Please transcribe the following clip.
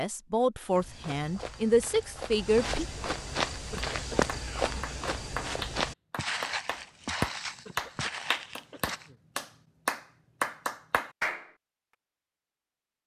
bought fourth-hand in the six-figure